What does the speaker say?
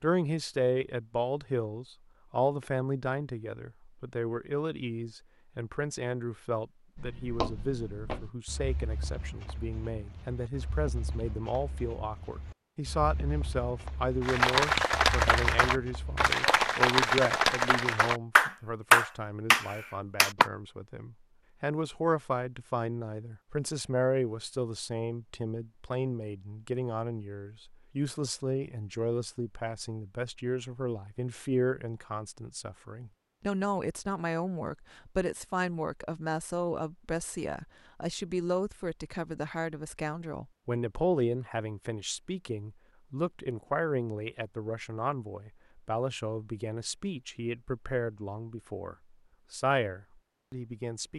During his stay at Bald Hills, all the family dined together, but they were ill at ease, and Prince Andrew felt that he was a visitor for whose sake an exception was being made, and that his presence made them all feel awkward. He sought in himself either remorse for having angered his father, or regret at leaving home for the first time in his life on bad terms with him, and was horrified to find neither. Princess Mary was still the same timid, plain maiden, getting on in years, uselessly and joylessly passing the best years of her life in fear and constant suffering. No, it's not my own work, but it's fine work of Massot of Brescia. I should be loath for it to cover the heart of a scoundrel. When Napoleon, having finished speaking, looked inquiringly at the Russian envoy, Balashov began a speech he had prepared long before. "Sire," he began speaking.